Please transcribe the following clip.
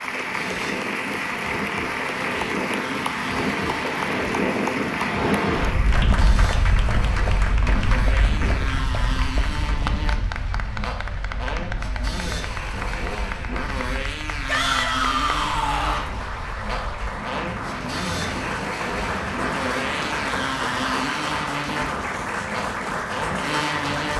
(no speech)